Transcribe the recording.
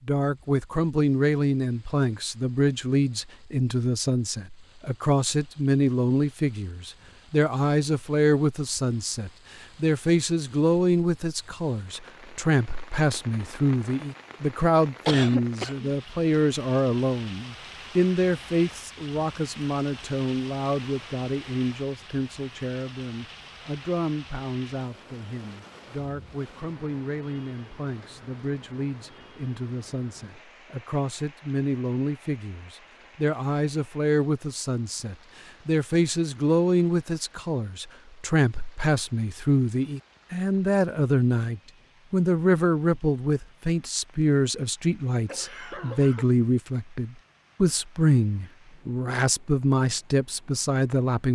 Dark with crumbling railing and planks, the bridge leads into the sunset. Across it, many lonely figures, their eyes aflare with the sunset, their faces glowing with its colors, tramp past me through the crowd thins, the players are alone. In their faith's raucous monotone, loud with gaudy angels, tinsel cherubim, a drum pounds out the hymn. Dark with crumbling railing and planks, the bridge leads into the sunset. Across it, many lonely figures, their eyes aflare with the sunset, their faces glowing with its colors, tramp past me through the And that other night, when the river rippled with faint spears of streetlights vaguely reflected, with spring, rasp of my steps beside the lapping